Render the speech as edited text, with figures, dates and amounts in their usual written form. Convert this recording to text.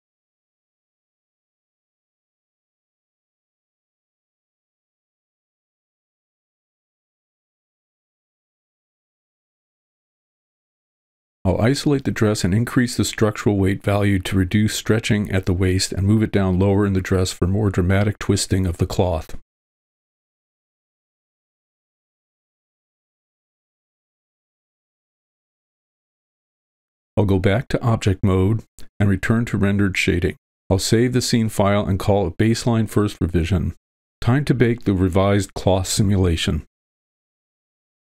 I'll isolate the dress and increase the structural weight value to reduce stretching at the waist and move it down lower in the dress for more dramatic twisting of the cloth. I'll go back to object mode and return to rendered shading. I'll save the scene file and call it baseline first revision. Time to bake the revised cloth simulation.